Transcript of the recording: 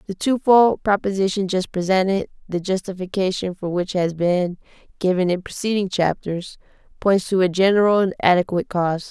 The twofold proposition just presented, the justification for which has been given in preceding chapters, points to a general and adequate cause.